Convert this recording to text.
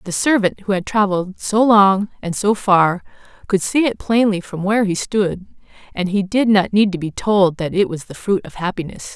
The servant, who had traveled so long and so far, could see it plainly from where he stood, and he did not need to be told that it was the fruit of happiness.